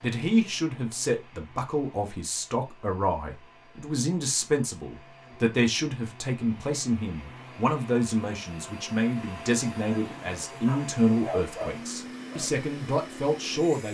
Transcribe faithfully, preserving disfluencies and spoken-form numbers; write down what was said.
that he should have set the buckle of his stock awry. It was indispensable that there should have taken place in him one of those emotions which may be designated as internal earthquakes. For a second, Dot felt sure they